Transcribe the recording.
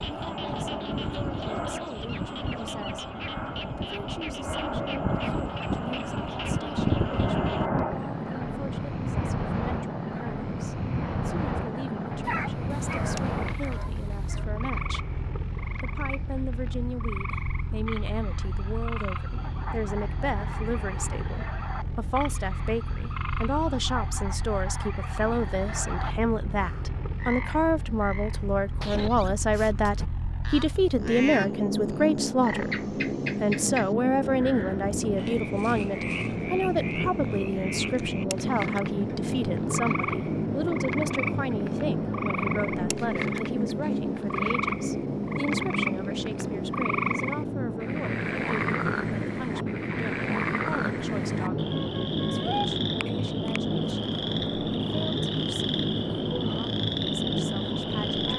He says, the virtues essentially peculiar to reason keep station in each mind, with the unfortunate necessity for mental repose. Soon after leaving the church, a rustic swain hailed me and asked for a match. The pipe and the Virginia weed, they mean amity the world over. There's a Macbeth livery stable, a Falstaff bakery, and all the shops and stores keep Othello this and Hamlet that. On the carved marble to Lord Cornwallis I read that he defeated the Americans with great slaughter. And so, wherever in England I see a beautiful monument, I know that probably the inscription will tell how he defeated somebody. Little did Mr. Quiney think, when he wrote that letter, that he was writing for the ages. The inscription over Shakespeare's grave is an offer of reward for bravery and punishment for doing, all in choice dogma. His rich, boyish imagination failed to perceive the cruel mockery of such selfish pageantry.